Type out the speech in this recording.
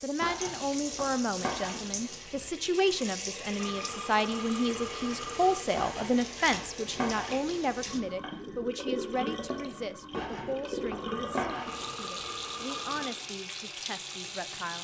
But imagine only for a moment, gentlemen, the situation of this enemy of society when he is accused wholesale of an offense which he not only never committed, but which he is ready to resist with the whole strength of his soul. Peter, we honesties detest these reptiles.